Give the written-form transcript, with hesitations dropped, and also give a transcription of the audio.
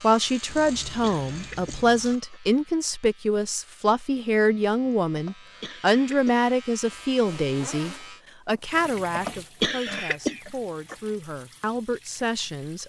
While she trudged home, a pleasant, inconspicuous, fluffy-haired young woman, undramatic as a field daisy, a cataract of protest poured through her. Albert Sessions,